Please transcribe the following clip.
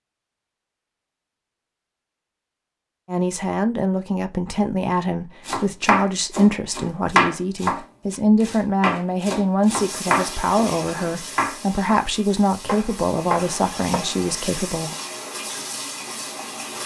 Annie's hand and looking up intently at him with childish interest in what he was eating. His indifferent manner may have been one secret of his power over her, and perhaps she was not capable of all the suffering she was capable of.